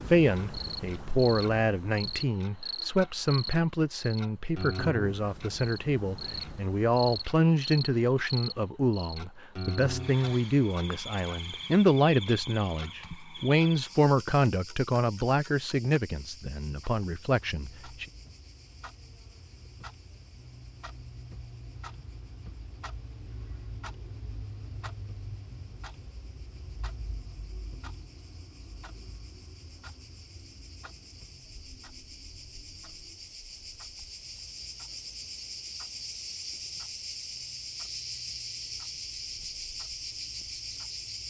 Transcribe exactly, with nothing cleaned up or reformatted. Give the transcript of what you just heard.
Phaon, a poor lad of nineteen, swept some pamphlets and paper cutters off the center table, and we all plunged into the ocean of oolong, the best thing we do on this island. In the light of this knowledge, Wayne's former conduct took on a blacker significance than, upon reflection,